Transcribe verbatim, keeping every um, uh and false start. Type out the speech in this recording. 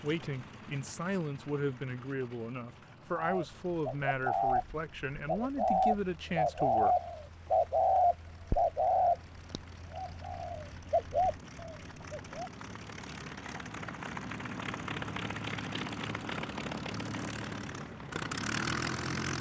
Waiting in silence would have been agreeable enough, for I was full of matter for reflection and wanted to give it a chance to work.